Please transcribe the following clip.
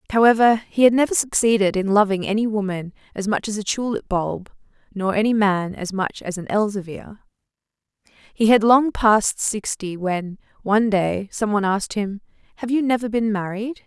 However, he had never succeeded in loving any woman as much as a tulip bulb, nor any man as much as an Elzevir. He had long passed 60 when, one day, someone asked him, "Have you never been married?"